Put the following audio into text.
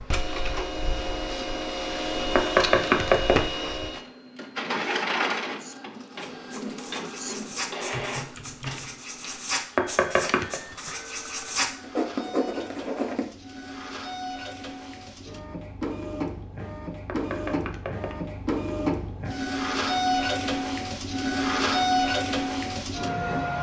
(no speech)